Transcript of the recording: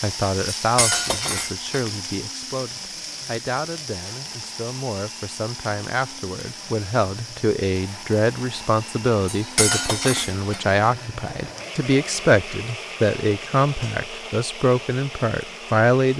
I thought it a fallacy which would surely be exploded. I doubted then, and still more for some time afterward, when held to a dread responsibility for the position which I occupied. To be expected that a compact thus broken in part, violated